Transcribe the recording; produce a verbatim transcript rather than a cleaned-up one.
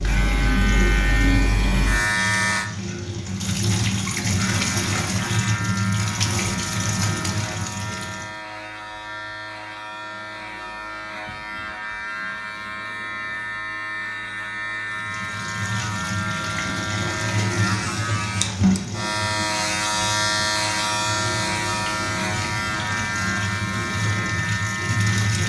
(no speech)